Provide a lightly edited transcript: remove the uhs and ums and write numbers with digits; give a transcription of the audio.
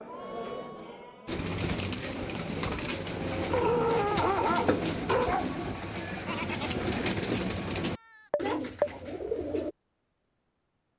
(no speech)